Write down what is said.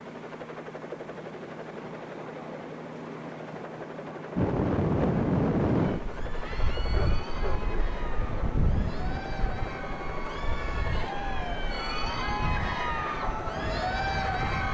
(no speech)